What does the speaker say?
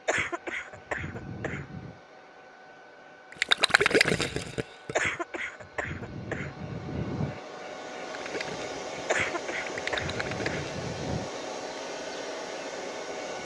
(no speech)